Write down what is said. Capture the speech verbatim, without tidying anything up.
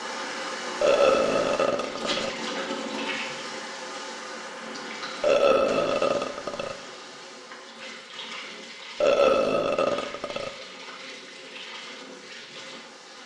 (no speech)